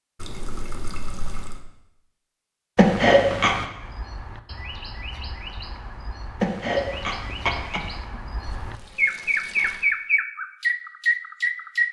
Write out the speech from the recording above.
(no speech)